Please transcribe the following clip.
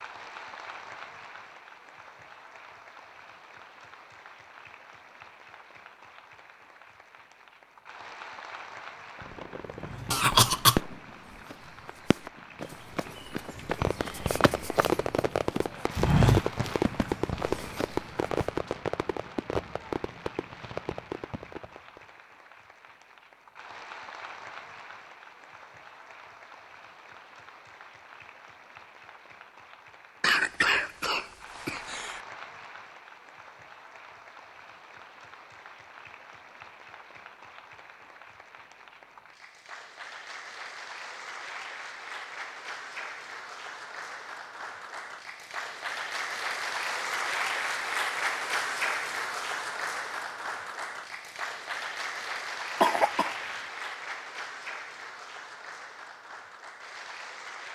(no speech)